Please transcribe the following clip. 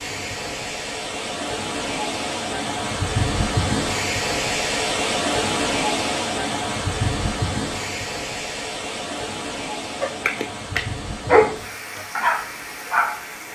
(no speech)